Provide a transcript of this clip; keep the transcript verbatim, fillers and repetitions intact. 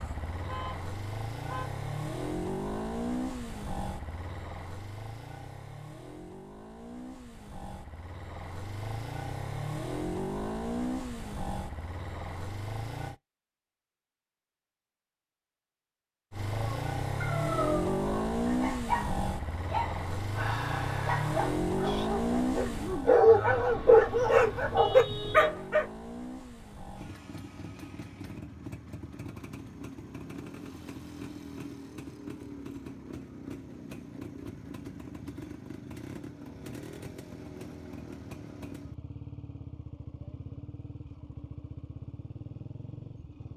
(no speech)